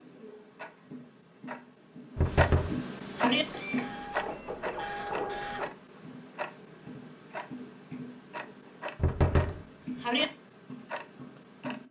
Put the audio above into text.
How do you